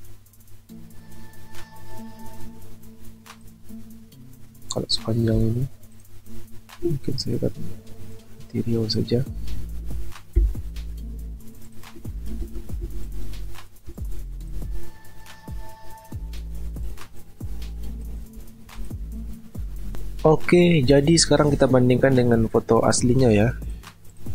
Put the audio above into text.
Kalau sepanjang ini mungkin saya akan material saja. Oke, jadi sekarang kita bandingkan dengan foto aslinya ya.